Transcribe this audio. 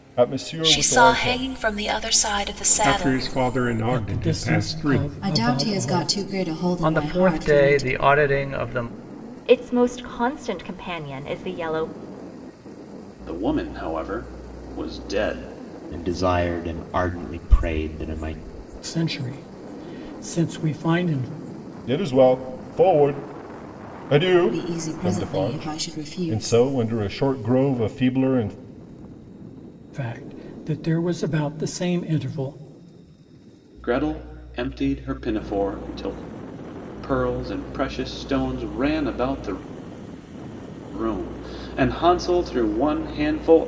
She saw hanging from the other side of the saddle. After his father in Ogden had passed through. I doubt he has got too great a hold on my heart. On the fourth day, the auditing of them. Its most constant companion is the yellow. The woman, however, was dead. And desired and ardently prayed that it might. Century, since we find him. It is well. Forward. Adieu. It would be easy presently if I should refuse. And so, under a short grove of feebler and fact that there was about the same interval. Gretel emptied her pinafore until pearls and precious stones ran about the room, and Hansel threw one handful